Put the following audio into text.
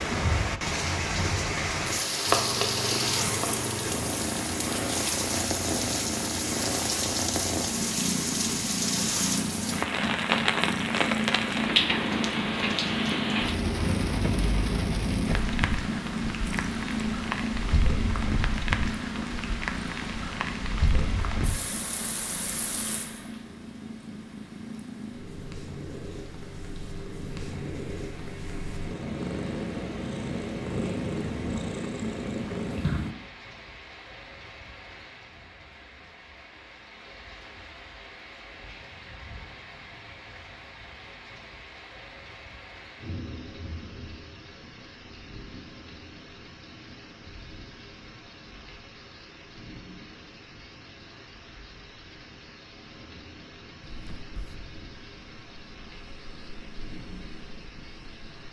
(no speech)